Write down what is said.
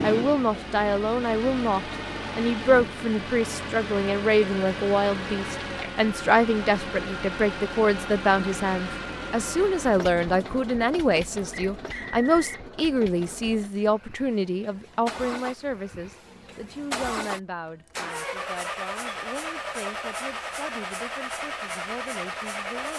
I will not die alone, I will not. And he broke from the priest, struggling and raving like a wild beast, and striving desperately to break the cords that bound his hands. As soon as I learned I could in any way assist you, I most eagerly seized the opportunity of offering my services. The two young men bowed. One would think that he had studied the different churches of all the nations of the world.